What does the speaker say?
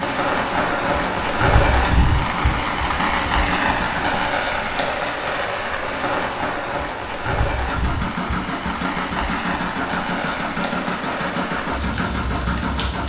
(no speech)